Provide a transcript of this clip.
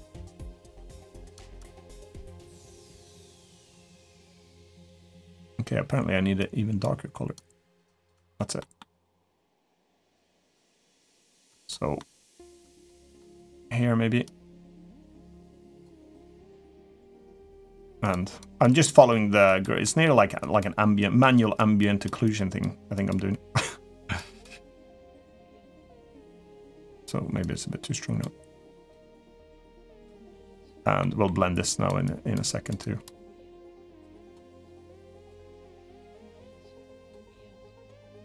Okay, apparently I need an even darker color. That's it. So here maybe. And I'm just following the, it's near like an ambient, manual ambient occlusion thing I think I'm doing. So maybe it's a bit too strong now. And we'll blend this now in a second too.